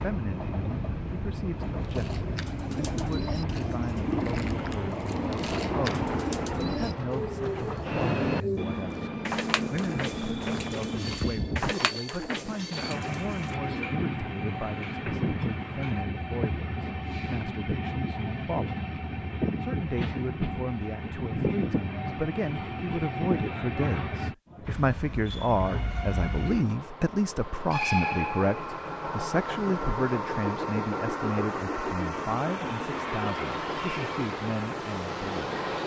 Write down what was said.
feminine being he perceives no gender, and he would envy fine flowing curves without psychology, but have no sexual quality in whatever. Women have proved themselves in this way repeatedly, but he finds himself more and more irritated by their specifically feminine foibles. Masturbation soon followed. Certain days he would perform the act 2 or 3 times, but again he would avoid it for days. If my figures are, as I believe, at least approximately correct, the sexually perverted tramps may be estimated at between 5 and 6,000. This includes men and boys.